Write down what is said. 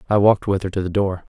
I walked with her to the door.